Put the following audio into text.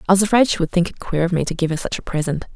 I was afraid she would think it queer of me to give her such a present.